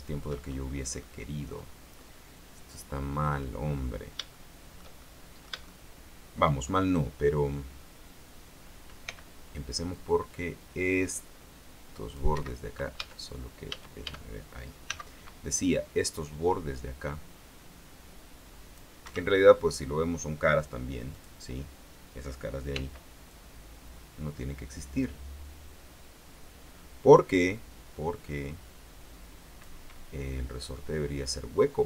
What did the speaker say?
tiempo del que yo hubiese querido. Esto está mal, hombre. Vamos, mal no, pero empecemos porque estos bordes de acá, solo que déjenme ver ahí. Decía, estos bordes de acá, que en realidad pues si lo vemos son caras también, ¿sí? Esas caras de ahí no tienen que existir. ¿Por qué? Porque el resorte debería ser hueco.